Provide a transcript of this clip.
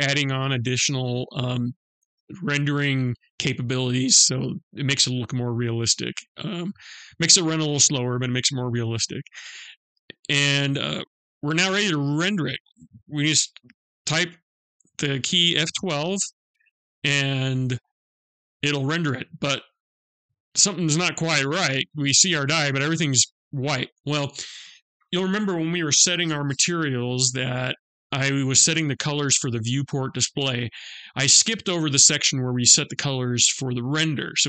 adding on additional rendering capabilities, so it makes it look more realistic. Makes it run a little slower, but it makes it more realistic. And we're now ready to render it. We just type the key F12 and it'll render it. But something's not quite right. We see our die, but everything's white. Well, you'll remember when we were setting our materials that I was setting the colors for the viewport display. I skipped over the section where we set the colors for the render. So